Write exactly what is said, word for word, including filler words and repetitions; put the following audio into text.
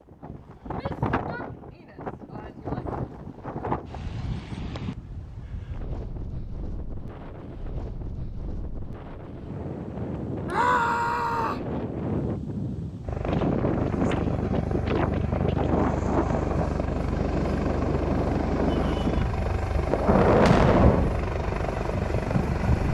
(no speech)